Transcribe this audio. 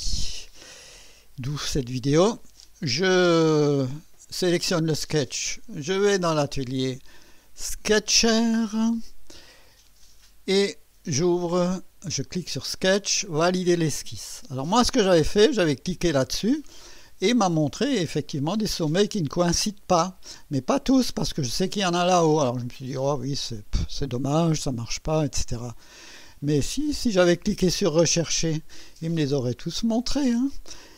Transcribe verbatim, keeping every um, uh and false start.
d'où cette vidéo. Je sélectionne le sketch, je vais dans l'atelier Sketcher et j'ouvre, je clique sur Sketch, valider l'esquisse. Alors moi ce que j'avais fait, j'avais cliqué là-dessus et il m'a montré effectivement des sommets qui ne coïncident pas, mais pas tous parce que je sais qu'il y en a là-haut. Alors je me suis dit oh oui c'est dommage, ça marche pas, et cetera. Mais si, si j'avais cliqué sur rechercher, il me les aurait tous montrés, hein.